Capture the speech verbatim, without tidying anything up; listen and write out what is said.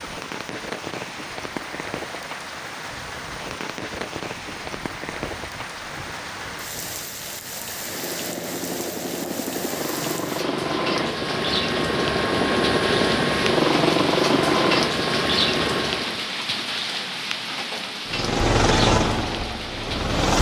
(no speech)